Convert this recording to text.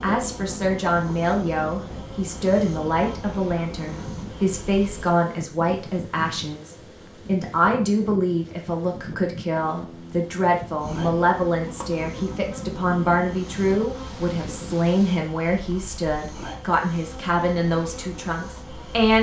As for Sir John Malyoe, he stood in the light of the lantern, his face gone as white as ashes. And I do believe if a look could kill, the dreadful, malevolent stare he fixed upon Barnaby True would have slain him where he stood, gotten his cabin and those 2 trunks, and